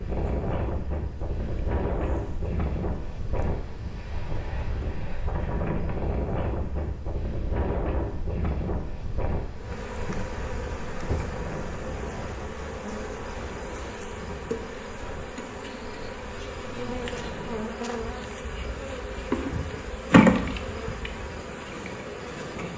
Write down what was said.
(no speech)